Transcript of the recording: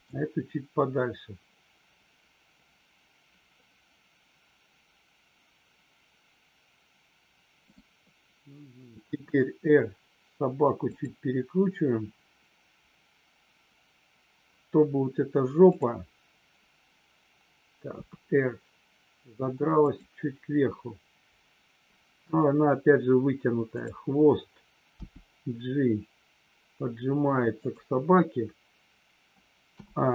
Это чуть подальше. Теперь собаку чуть перекручиваем, чтобы вот эта жопа, так, задралась чуть кверху. Но она опять же вытянутая. Хвост G поджимается к собаке.